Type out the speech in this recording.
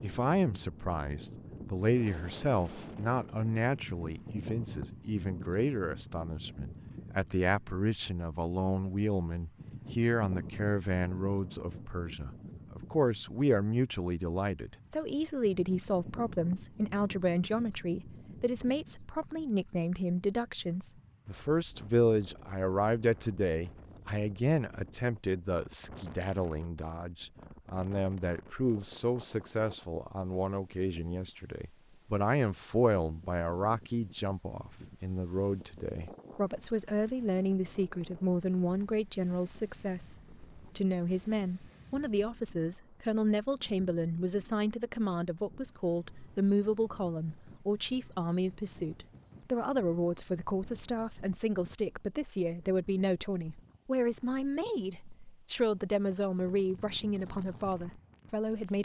If I am surprised, the lady herself not unnaturally evinces even greater astonishment at the apparition of a lone wheelman here on the caravan roads of Persia. Of course, we are mutually delighted. So easily did he solve problems in algebra and geometry that his mates promptly nicknamed him Deductions. The first village I arrived at today, I again attempted the skedaddling dodge on them that proved so successful on one occasion yesterday. But I am foiled by a rocky jump-off in the road today. Roberts was early learning the secret of more than one great general's success: to know his men. One of the officers, Colonel Neville Chamberlain, was assigned to the command of what was called the Movable Column, or Chief Army of Pursuit. There were other awards for the quarterstaff and single stick, but this year there would be no tourney. "Where is my maid?" shrilled the demoiselle Marie, rushing in upon her father. The fellow had made